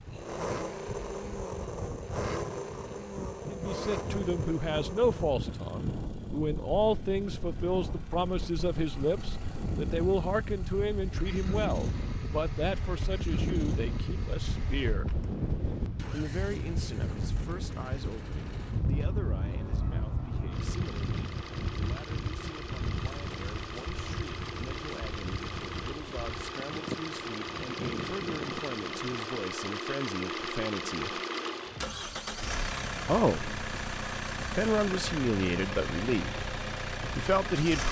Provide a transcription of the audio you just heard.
and be sent to them who has no false tongue, who in all things fulfills the promises of his lips, that they will hearken to him and treat him well, but that for such as you they keep a spear." In the very instant of his first eye's opening, the other eye and his mouth behaved similarly, the latter loosing upon the quiet air one shriek of mental agony. Little Dog scrambled to his feet and gave further employment to his voice in a frenzy of profanity. Oh! Penrod was humiliated but relieved. He felt that he had